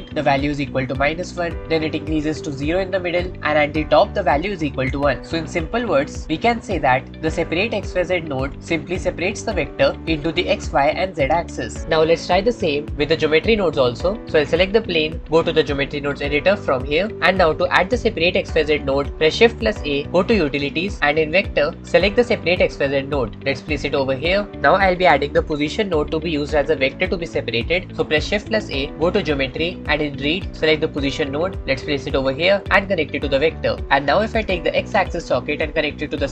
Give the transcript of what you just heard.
the value is equal to -1, then it increases to 0 in the middle, and at the top the value is equal to 1. So in simple words, we can say that the separate xyz node simply separates the vector into the x, y and z axis. Now let's try the same with the geometry nodes also. So I'll select the plane, go to the geometry nodes editor from here, and now to add the separate xyz node, press Shift plus A, go to utilities, and in vector, select the separate xyz node. Let's place it over here. Now I'll be adding the position node to be used as a vector to be separated. So press Shift plus A, go to geometry, and in read, select the position node. Let's place it over here and connect it to the vector. And now if I take the x-axis socket and connect it to the